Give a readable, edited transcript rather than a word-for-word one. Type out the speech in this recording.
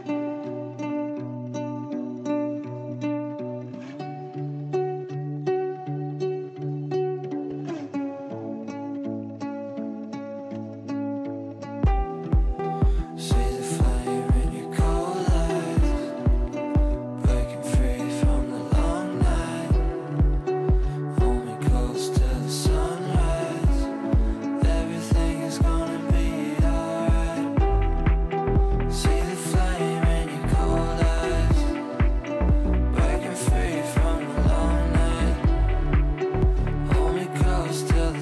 (no speech)